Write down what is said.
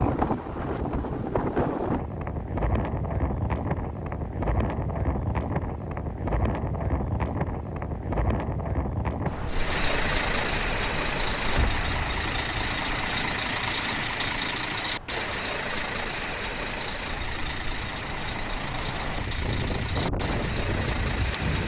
(no speech)